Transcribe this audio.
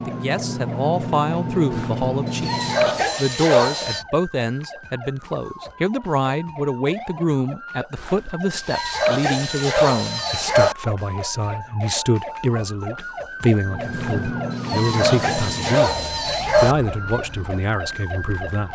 The guests had all filed through the Hall of Chiefs. The doors at both ends had been closed. Here the bride would await the groom at the foot of the steps leading to the throne. A step fell by his side, and he stood irresolute, feeling like a fool. There was a secret passage in there. The eye that had watched him from the arras gave him proof of that.